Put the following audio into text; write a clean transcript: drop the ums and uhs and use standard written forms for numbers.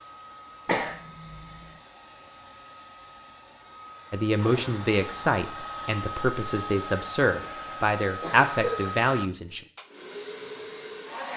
the emotions they excite, and the purposes they subserve by their affective values and